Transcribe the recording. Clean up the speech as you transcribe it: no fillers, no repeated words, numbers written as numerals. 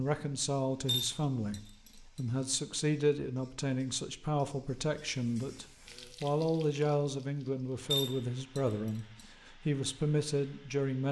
reconciled to his family, and had succeeded in obtaining such powerful protection that, while all the jails of England were filled with his brethren, he was permitted during